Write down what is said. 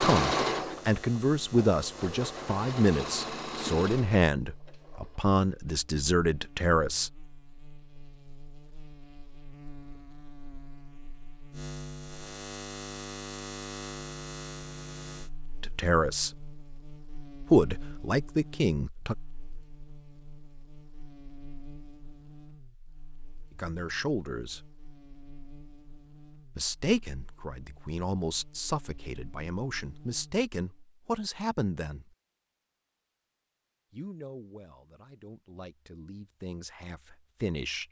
Come and converse with us for just 5 minutes, sword in hand, upon this deserted terrace." Hood, like the king, took on their shoulders. "Mistaken!" cried the queen, almost suffocated by emotion. "Mistaken! What has happened, then?" "You know well that I don't like to leave things half finished,"